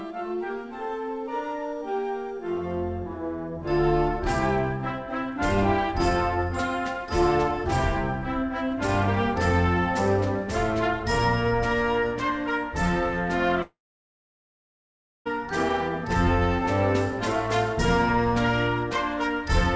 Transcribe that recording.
(no speech)